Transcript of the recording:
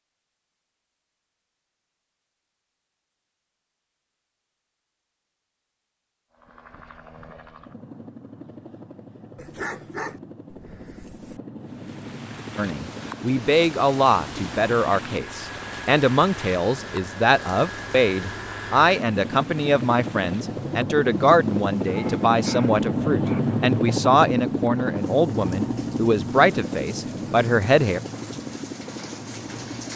We beg Allah to better our case. And among tales is that of Wade. I and a company of my friends entered a garden one day to buy somewhat of fruit, and we saw in a corner an old woman who was bright of face, but her head hair